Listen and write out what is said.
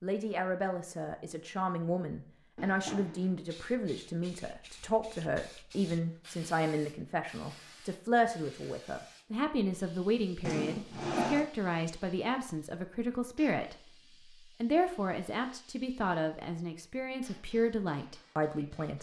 Lady Arabella, sir, is a charming woman, and I should have deemed it a privilege to meet her, to talk to her, even since I am in the confessional, to flirt a little with her. The happiness of the waiting period is characterized by the absence of a critical spirit, and therefore is apt to be thought of as an experience of pure delight. Widely planted.